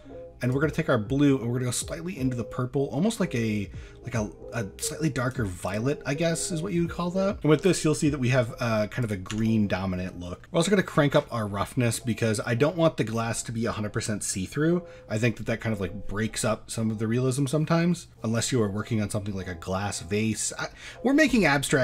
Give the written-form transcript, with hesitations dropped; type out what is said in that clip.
And we're going to take our blue and we're going to go slightly into the purple, almost like a slightly darker violet, I guess is what you would call that. And with this, you'll see that we have kind of a green dominant look. We're also going to crank up our roughness because I don't want the glass to be 100% see-through. I think that kind of like breaks up some of the realism sometimes, unless you are working on something like a glass vase. We're making abstract